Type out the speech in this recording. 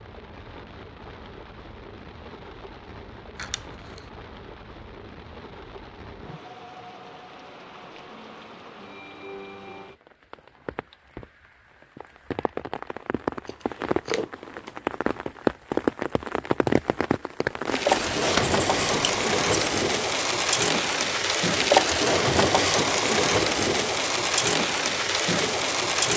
(no speech)